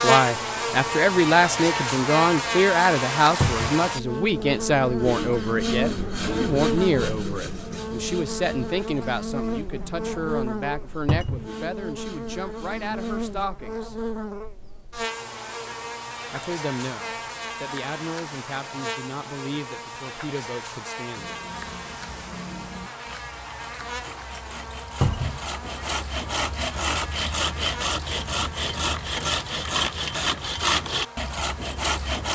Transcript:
Why, after every last nick had been gone clear out of the house for as much as a week, Aunt Sally warn't over it yet. She warn't near over it. When she was setting thinking about something, you could touch her on the back of her neck with a feather and she would jump right out of her stockings. I told them no, that the admirals and captains did not believe that the torpedo boats could stand it.